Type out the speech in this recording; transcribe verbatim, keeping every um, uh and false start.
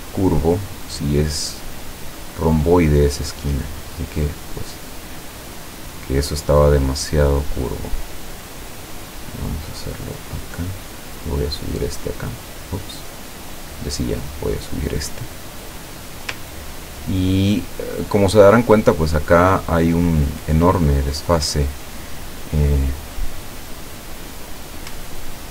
curvo si es romboide esa esquina, así que pues que eso estaba demasiado curvo. Vamos a hacerlo acá, voy a subir este acá, ups, decía, voy a subir este, y eh, como se darán cuenta, pues acá hay un enorme desfase eh,